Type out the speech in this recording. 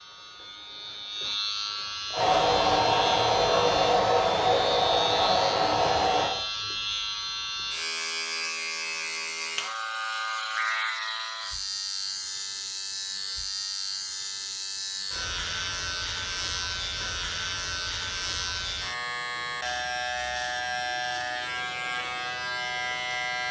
(no speech)